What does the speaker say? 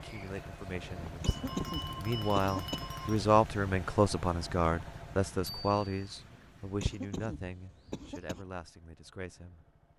accumulate information. Meanwhile, he resolved to remain close upon his guard, lest those qualities of which he knew nothing should everlastingly disgrace him.